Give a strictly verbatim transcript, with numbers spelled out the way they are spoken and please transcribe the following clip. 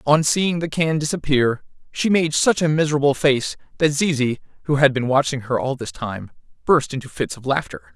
On seeing the can disappear, she made such a miserable face that Zizi, who had been watching her all this time, burst into fits of laughter.